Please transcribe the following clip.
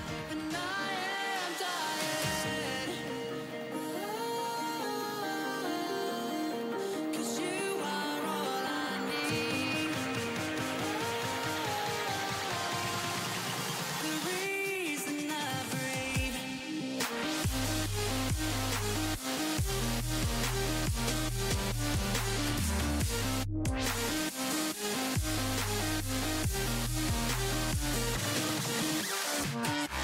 (no speech)